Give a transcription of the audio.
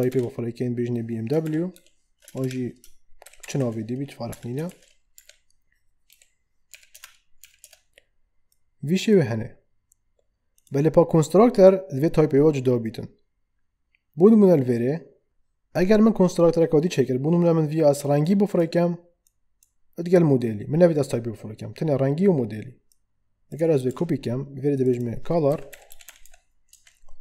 طيب بفرق كين بيجني بي ام دبليو اجي چناوي دي بيت فرق نينا ويشي وهنه بله با کنستراکتر دوی تایپ ها جدا بیتن بونو من الوره اگر من کنستراکتر کادی چکر بونو من وی از رنگی بفرکم ادگل مدلی من نوید از تایپ بفرکم تنه رنگی و مدلی اگر از وی کپی کم ویره ده بجمه کالر